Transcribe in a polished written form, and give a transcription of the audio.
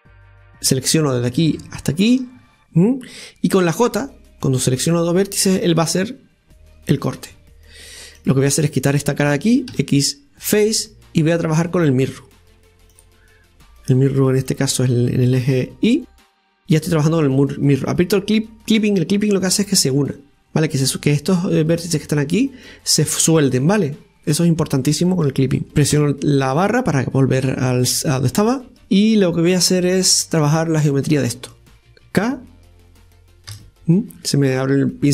selecciono desde aquí hasta aquí, y con la J, cuando selecciono 2 vértices, él va a hacer el corte. Lo que voy a hacer es quitar esta cara de aquí, X Face, y voy a trabajar con el mirror. El mirror en este caso es en el eje Y. Ya estoy trabajando con el mirror. Aprieto el clipping. El clipping lo que hace es que se una, ¿vale? Que estos vértices que están aquí se suelden, ¿vale? Eso es importantísimo con el clipping. Presiono la barra para volver a donde estaba. Y lo que voy a hacer es trabajar la geometría de esto. K. Se me abre el pincel.